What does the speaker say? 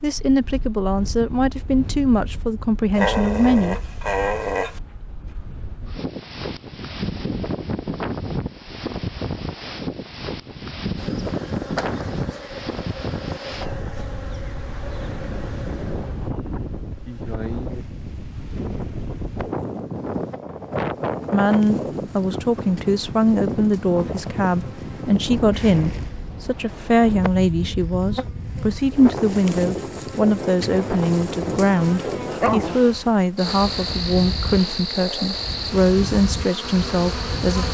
This inapplicable answer might have been too much for the comprehension of many. The man I was talking to swung open the door of his cab, and she got in. Such a fair young lady she was. Proceeding to the window, one of those opening to the ground, he threw aside the half of the warm crimson curtain, rose and stretched himself as if